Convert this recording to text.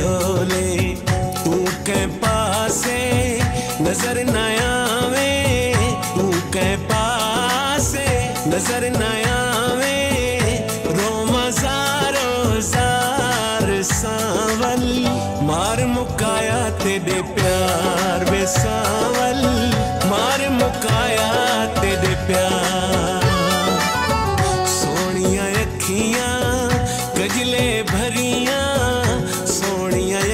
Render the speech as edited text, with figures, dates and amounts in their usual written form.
ढोले तू के पासे नजर न आवे, तू के पासे नजर न आवे, रोमा ज़ारो ज़ार सावल मार मुकाया तेरे प्यार वे सावल, मार मुकाया तेरे प्यार। सोनिया अखियां कजले भरियां